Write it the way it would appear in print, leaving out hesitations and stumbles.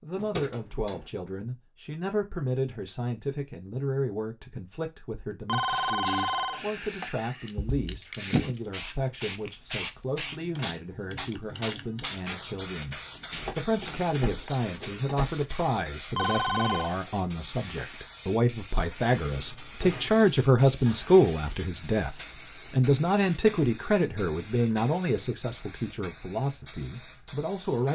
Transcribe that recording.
The mother of 12 children, she never permitted her scientific and literary work to conflict with her domestic duties or to detract in the least from the singular affection which so closely united her to her husband and children. The French Academy of Sciences had offered a prize for the best memoir on the subject. The wife of Pythagoras takes charge of her husband's school after his death. And does not antiquity credit her with being not only a successful teacher of philosophy, but also a writer